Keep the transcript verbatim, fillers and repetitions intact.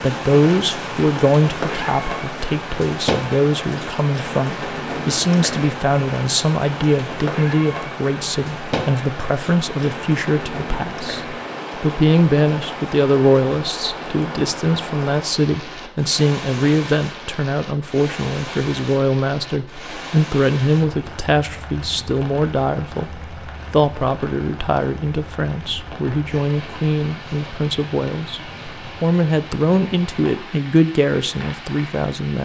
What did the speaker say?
that those who are going to the capital take place of those who are coming from it. This seems to be founded on some idea of dignity of the great city, and of the preference of the future to the past. But being banished with the other royalists to a distance from that city, and seeing every event turn out unfortunately for his royal master, and threaten him with a catastrophe still more direful, thought proper to retire into France, where he joined the Queen and the Prince of Wales. Ormond had thrown into it a good garrison of three thousand men.